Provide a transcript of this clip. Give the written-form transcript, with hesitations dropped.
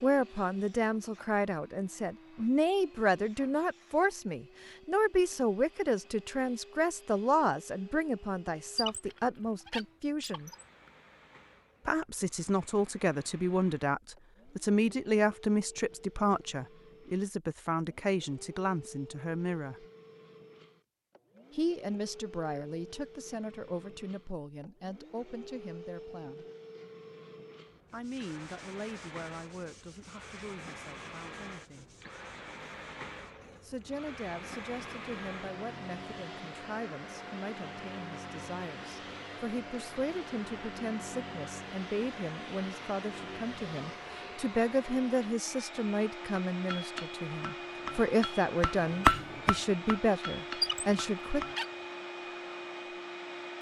Whereupon the damsel cried out and said, Nay, brother, do not force me, nor be so wicked as to transgress the laws and bring upon thyself the utmost confusion. Perhaps it is not altogether to be wondered at that immediately after Miss Tripp's departure, Elizabeth found occasion to glance into her mirror. He and Mr. Brierly took the senator over to Napoleon and opened to him their plan. I mean that the lady where I work doesn't have to worry herself about anything. Sir Genevieve suggested to him by what method and contrivance he might obtain his desires, for he persuaded him to pretend sickness and bade him, when his father should come to him, to beg of him that his sister might come and minister to him, for if that were done, he should be better, and should quit